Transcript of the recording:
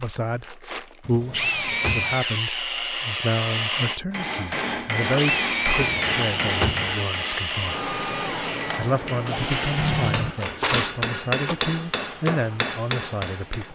or sad, who, as it happened, was now a turnkey in the very prison where he was confined. I left London to become a spy on Fred's, first on the side of the king, and then on the side of the people.